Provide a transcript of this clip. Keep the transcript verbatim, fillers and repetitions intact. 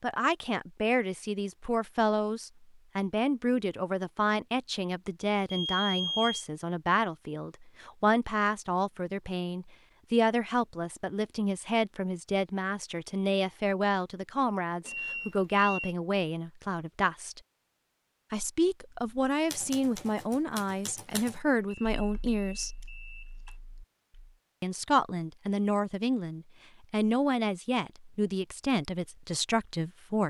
but I can't bear to see these poor fellows." And Ben brooded over the fine etching of the dead and dying horses on a battlefield, one past all further pain, the other helpless but lifting his head from his dead master to neigh a farewell to the comrades who go galloping away in a cloud of dust. "I speak of what I have seen with my own eyes and have heard with my own ears." In Scotland and the north of England, and no one as yet knew the extent of its destructive force.